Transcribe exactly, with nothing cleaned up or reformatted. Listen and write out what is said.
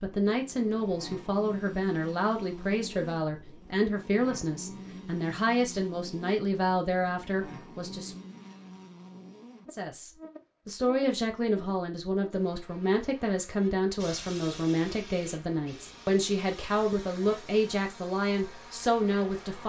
But the knights and nobles who followed her banner loudly praised her valor and her fearlessness, and their highest and most knightly vow thereafter was to princess. The story of Jacqueline of Holland is one of the most romantic that has come down to us from those romantic days of the knights, when she had cowered with a look Ajax the lion, so now with defiance